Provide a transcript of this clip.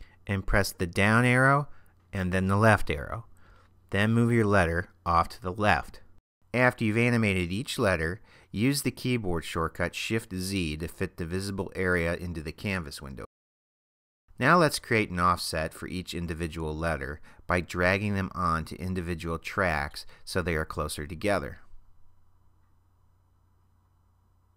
and press the down arrow and then the left arrow. Then move your letter off to the left. After you've animated each letter, use the keyboard shortcut Shift-Z to fit the visible area into the canvas window. Now let's create an offset for each individual letter by dragging them onto individual tracks so they are closer together.